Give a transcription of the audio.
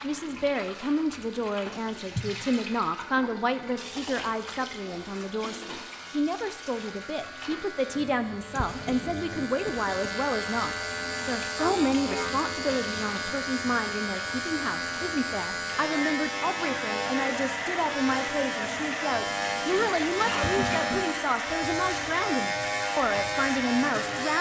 Mrs. Barry, coming to the door in answer to a timid knock, found a white-lipped, eager-eyed suppliant on the doorstep. He never scolded a bit. He put the tea down himself and said we could wait a while as well as not. There are so many responsibilities on a person's mind in their keeping house, isn't there? I remembered everything, and I just stood up in my place and shrieked out, "Marilla, you mustn't use that pudding sauce. There was a mouse drowned in it." Or at finding a mouse drowned